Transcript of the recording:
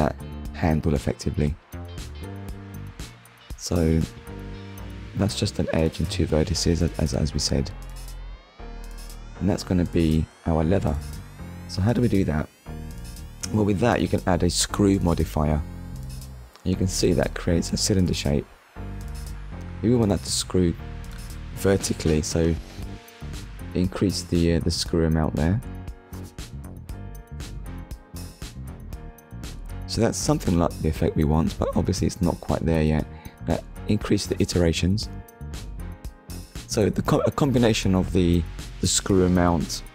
that handle effectively. So that's just an edge and 2 vertices, as we said. And that's going to be our leather. So how do we do that? Well, with that you can add a screw modifier. You can see that creates a cylinder shape. We want that to screw vertically, so increase the screw amount there. So that's something like the effect we want, but obviously it's not quite there yet. Increase the iterations. So a combination of the screw amount